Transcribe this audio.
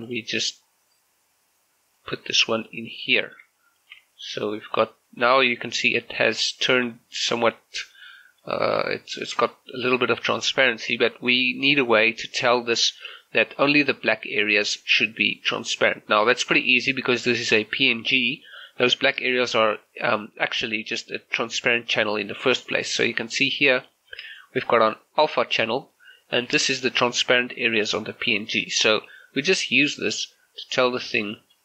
we just put this one in here. So we've got, now you can see it has turned somewhat, it's got a little bit of transparency, but we need a way to tell this that only the black areas should be transparent. Now that's pretty easy because this is a PNG. Those black areas are actually just a transparent channel in the first place. So you can see here we've got an alpha channel, and this is the transparent areas on the PNG. So we just use this to tell the thing